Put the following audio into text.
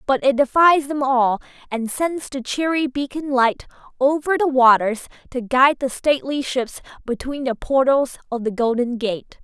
but it defies them all and sends the cheery beacon light over the waters to guide the stately ships between the portals of the Golden Gate.